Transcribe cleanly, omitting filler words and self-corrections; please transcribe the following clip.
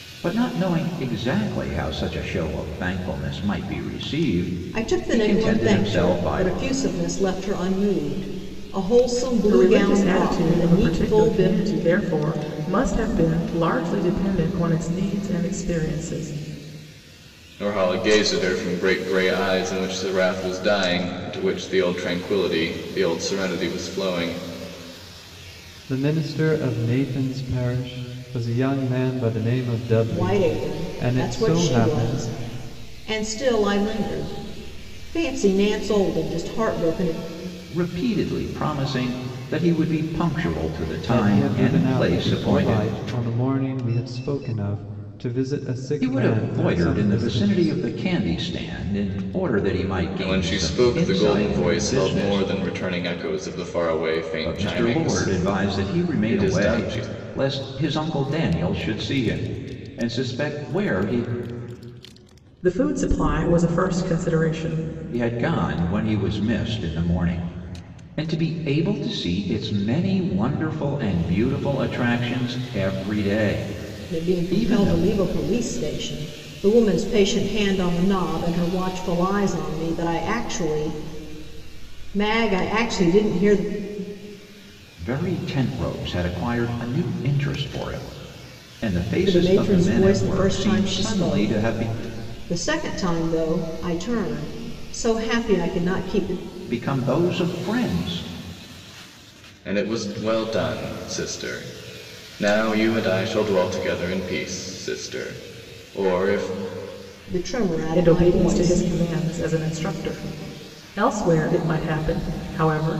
But not knowing exactly how such a show of thankfulness might be received, I took the nickel and thanked her, but effusiveness left her unmoved. A wholesome blue-gown frock with a neat full bib, therefore, must have been largely dependent on its needs and experiences. Norhala gazed at her from great gray eyes in which the wrath was dying, into which the old tranquility, the old serenity was flowing. The minister of Nathan's parish was a young man by the name of Dudley. White apron, and that's what she was. And still I lingered. Fancy Nance Olden just heartbroken, repeatedly promising that he would be punctual to the time and place appointed. On the morning we have spoken of, to visit a sick man. He would have loitered in the vicinity of the candy stand in order that he might gain. And when she spoke, the golden voice held more than returning echoes of the faraway faint chimings. Mr. Lord advised that he remain away, lest his Uncle Daniel should see him and suspect where he... The food supply was a first consideration. He had gone when he was missed in the morning. And to be able to see its many wonderful and beautiful attractions every day. Being compelled to leave a police station, the woman's patient hand on the knob and her watchful eyes on me, that I actually didn't hear the... Very tent ropes had acquired a new interest for him, and the faces of the men at work seemed suddenly to have been... The second time, though, I turned, so happy I could not keep it... become those of friends. And it was well done, sister. Now you and I shall dwell together in peace, sister. Or if... The tremor added obedience to his commands as an instructor. Elsewhere it might happen, however,